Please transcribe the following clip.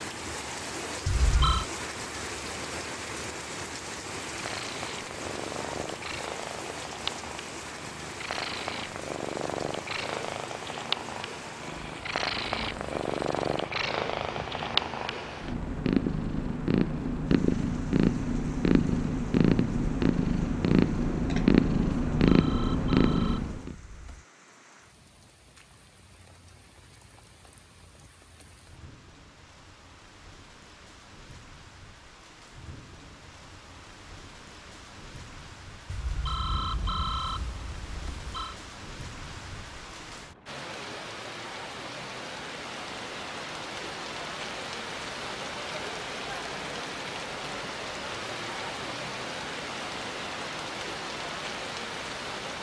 (no speech)